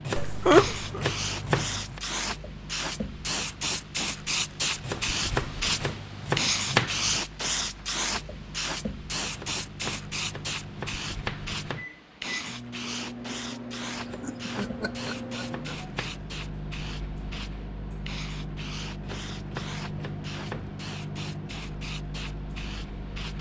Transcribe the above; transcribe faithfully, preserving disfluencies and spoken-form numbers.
(no speech)